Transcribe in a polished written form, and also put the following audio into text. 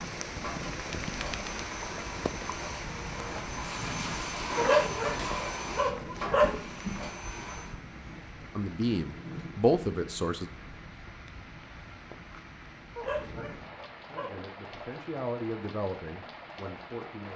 on the beam. Both of its sources. The potentiality of developing when 14